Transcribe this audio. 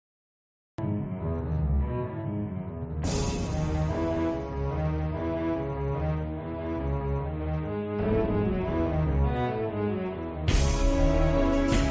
(no speech)